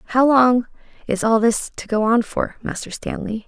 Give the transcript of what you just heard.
How long is all this to go on for, Master Stanley?